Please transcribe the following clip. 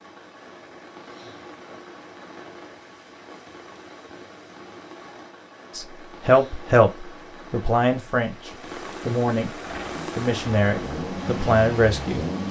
"Help, help," reply in French, "the warning, the missionary, the plan of rescue."